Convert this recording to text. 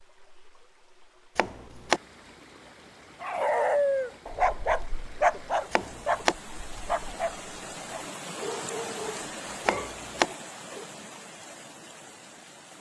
(no speech)